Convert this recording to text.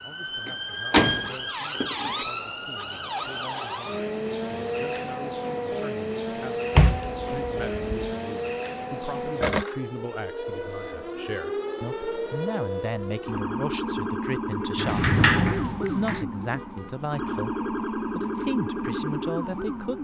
Treasonable acts to be done to share. Now and then making a rush through the drip into shots was not exactly delightful, but it seemed pretty much all that they could